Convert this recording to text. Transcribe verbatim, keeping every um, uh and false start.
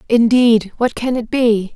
Indeed, what can it be?